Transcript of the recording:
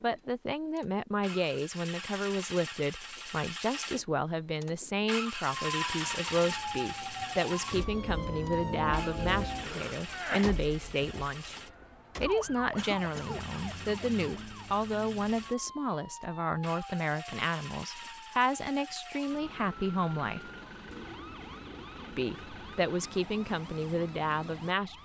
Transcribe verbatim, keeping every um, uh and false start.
but the thing that met my gaze when the cover was lifted might just as well have been the same property piece of roast beef that was keeping company with a dab of mashed potato in the Bay State lunch. It is not generally known that the newt, although one of the smallest of our North American animals, has an extremely happy home life. Beef that was keeping company with a dab of mashed